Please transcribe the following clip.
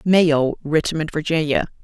Mayo, Richmond, Virginia.